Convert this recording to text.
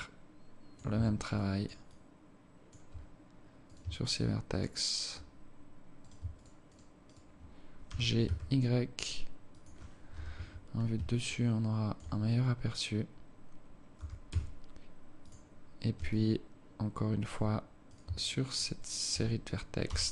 le même travail sur ces vertex. G, Y. En vue de dessus, on aura un meilleur aperçu. Et puis, encore une fois, sur cette série de vertex,